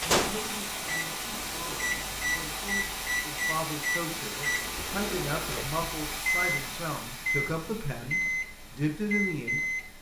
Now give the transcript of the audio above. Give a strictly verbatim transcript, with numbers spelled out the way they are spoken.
Father's coattail, tightening up a muffled, excited tone, took up the pen, dipped it in the ink,